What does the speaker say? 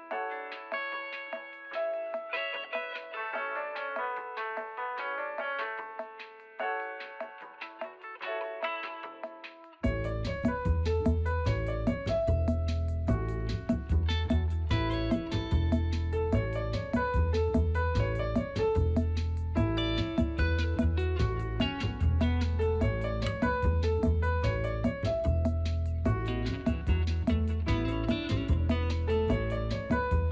(no speech)